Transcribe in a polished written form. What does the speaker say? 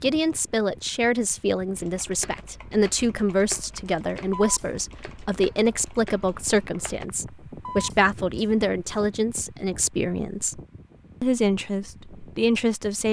Gideon Spilett shared his feelings in this respect, and the two conversed together in whispers of the inexplicable circumstance, which baffled even their intelligence and experience. His interest, the interest of saving